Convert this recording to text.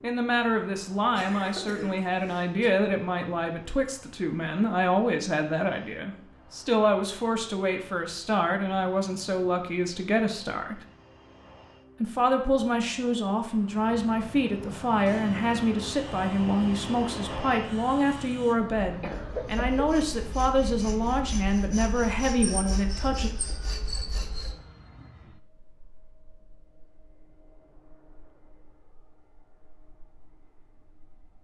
In the matter of this lime, I certainly had an idea that it might lie betwixt the two men. I always had that idea. Still, I was forced to wait for a start, and I wasn't so lucky as to get a start. And Father pulls my shoes off and dries my feet at the fire and has me to sit by him while he smokes his pipe long after you are abed. And I notice that Father's is a large hand, but never a heavy one when it touches.